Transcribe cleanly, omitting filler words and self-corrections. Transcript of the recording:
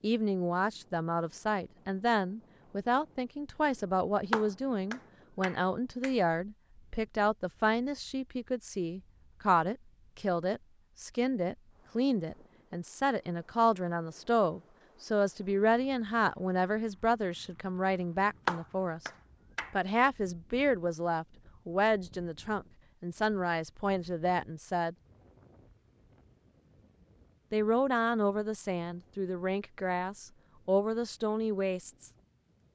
Evening watched them out of sight, and then, without thinking twice about what he was doing, went out into the yard, picked out the finest sheep he could see, caught it, killed it, skinned it, cleaned it, and set it in a cauldron on the stove, so as to be ready and hot whenever his brothers should come riding back from the forest. But half his beard was left, wedged in the trunk, and Sunrise pointed to that and said. They rode on over the sand, through the rank grass, over the stony wastes.